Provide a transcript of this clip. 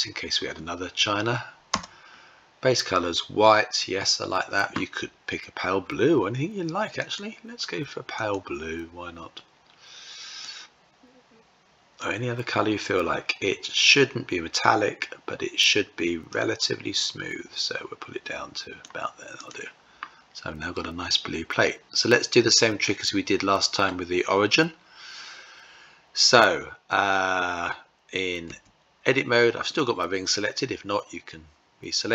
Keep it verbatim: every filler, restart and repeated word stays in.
in case we had another china. Base colours white, yes, I like that. You could pick a pale blue or anything you like actually. Let's go for pale blue, why not? Or any other colour you feel like. It shouldn't be metallic, but it should be relatively smooth. So we'll put it down to about there, that'll do. So I've now got a nice blue plate. So let's do the same trick as we did last time with the origin. So uh, in edit mode, I've still got my ring selected. If not, you can reselect.